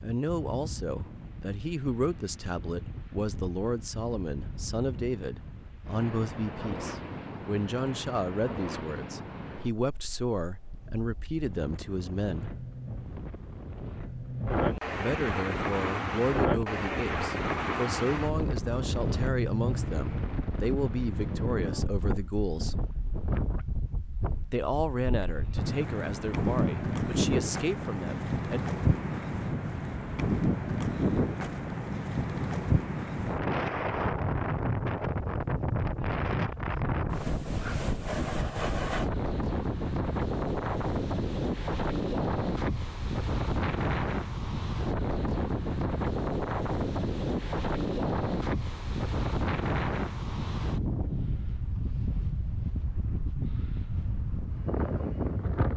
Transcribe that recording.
And know also that he who wrote this tablet was the Lord Solomon, son of David. On both be peace. When Janshah read these words, he wept sore and repeated them to his men. Better therefore lord it over the apes, for so long as thou shalt tarry amongst them, they will be victorious over the ghouls. They all ran at her to take her as their quarry, but she escaped from them and